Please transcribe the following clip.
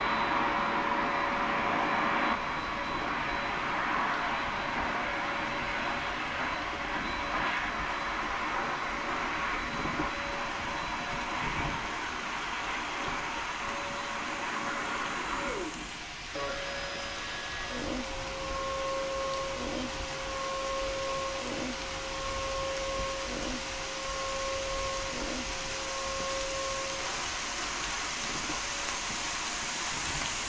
(no speech)